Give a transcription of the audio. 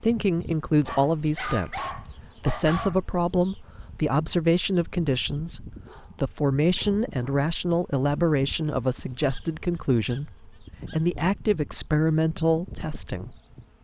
Thinking includes all of these steps: the sense of a problem, the observation of conditions, the formation and rational elaboration of a suggested conclusion, and the active experimental testing.